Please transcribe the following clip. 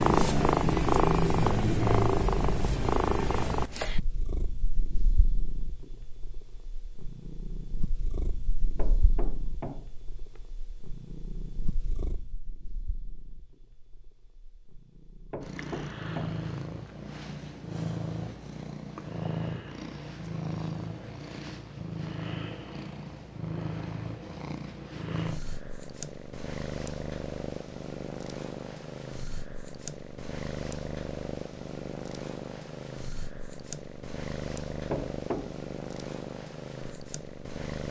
(no speech)